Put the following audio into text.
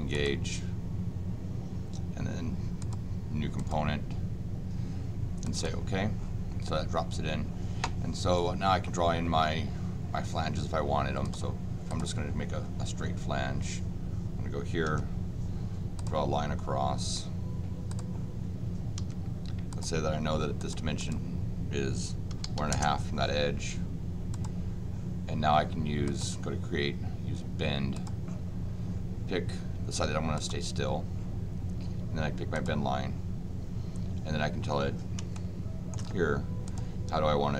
engage, and then new component, and say OK. So that drops it in. And so now I can draw in my flanges if I wanted them. So I'm just going to make a straight flange. I'm going to go here, draw a line across. Let's say that I know that this dimension is 1.5 from that edge. And now I can go to create, use bend, pick the side that I'm going to stay still, and then I pick my bend line, and then I can tell it here how do I want